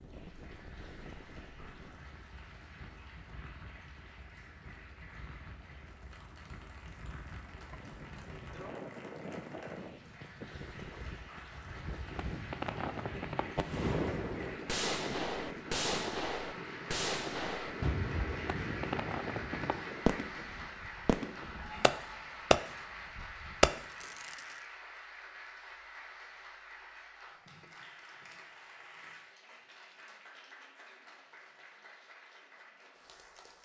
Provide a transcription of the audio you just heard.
(no speech)